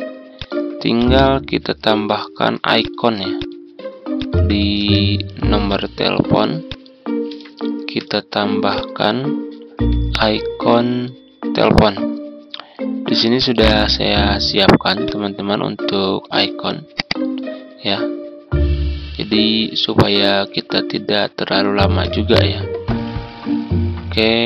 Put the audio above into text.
tinggal kita tambahkan ikonnya di nomor telepon. Kita tambahkan ikon telepon. Di sini sudah saya siapkan teman-teman untuk ikon ya. Jadi supaya kita tidak terlalu lama juga ya. Oke.